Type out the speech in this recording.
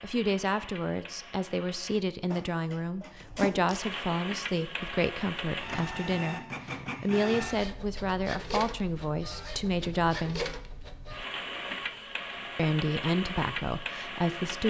A few days afterwards, as they were seated in the drawing room, where Joss had fallen asleep with great comfort after dinner, Amelia said with rather a faltering voice to Major Dobbin: "Brandy and tobacco, as the steward